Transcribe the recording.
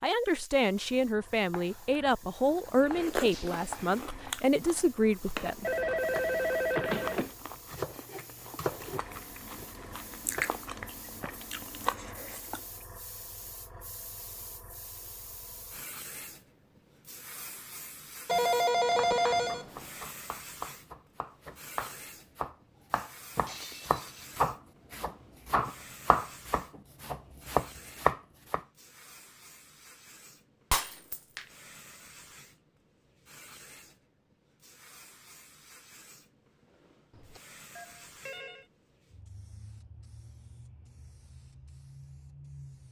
I understand she and her family ate up a whole ermine cape last month, and it disagreed with them.